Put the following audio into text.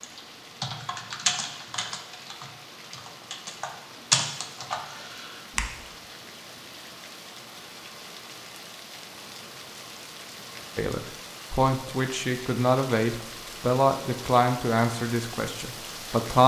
Failed. Point which she could not evade, Bella declined to answer this question, but